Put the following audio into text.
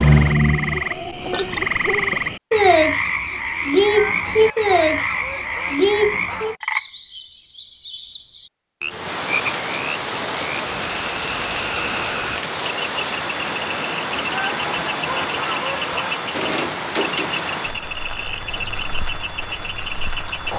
(no speech)